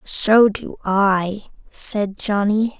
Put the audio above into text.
"So do I," said Johnny.